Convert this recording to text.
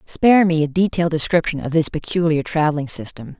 Spare me a detailed description of this peculiar traveling system.